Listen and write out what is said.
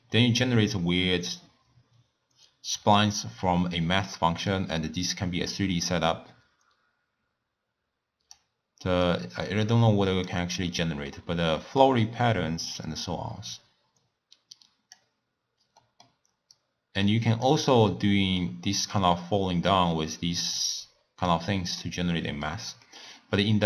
Then it generates weird splines from a math function, and this can be a 3D setup. I don't know what it can actually generate, but flowy patterns and so on. And you can also do this kind of falling down with these kind of things to generate a mask. But in